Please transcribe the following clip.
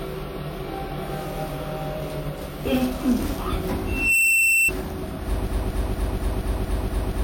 (no speech)